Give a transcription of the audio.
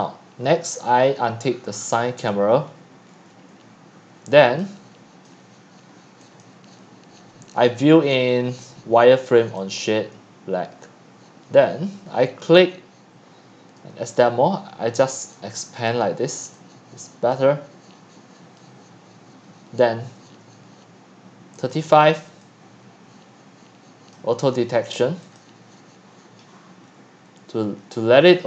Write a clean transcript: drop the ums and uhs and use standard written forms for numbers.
Now, next I untick the side camera. Then I view in wireframe on shade black. Then I click and extend more. I just expand like this. It's better. Then 35 auto detection to let it